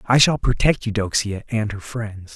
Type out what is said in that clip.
I shall protect Eudoxia and her friends.